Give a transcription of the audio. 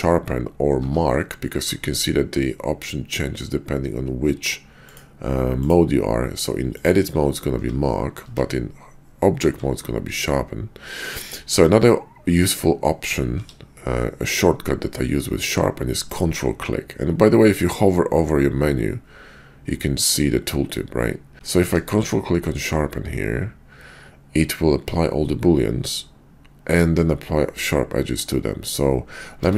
sharpen or mark, because you can see that the option changes depending on which mode you are. So in edit mode it's going to be mark, but in object mode it's going to be sharpen. So another useful option, a shortcut that I use with sharpen, is control click. And by the way, if you hover over your menu, you can see the tooltip, right? So if I control click on sharpen here, it will apply all the booleans and then apply sharp edges to them. So let me